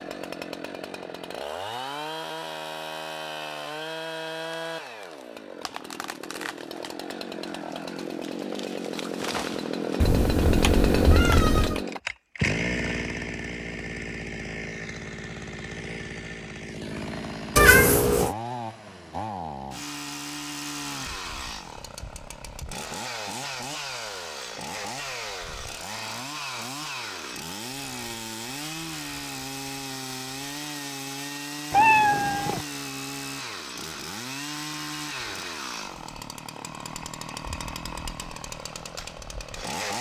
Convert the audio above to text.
(no speech)